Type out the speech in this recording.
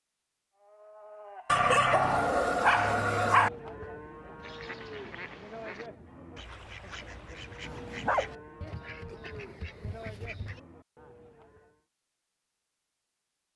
(no speech)